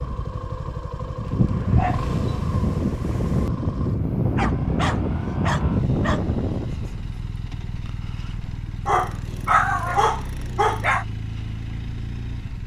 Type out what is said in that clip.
(no speech)